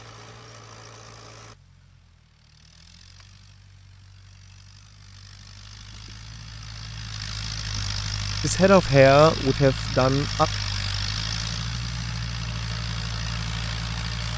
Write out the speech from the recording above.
This head of hair would have done up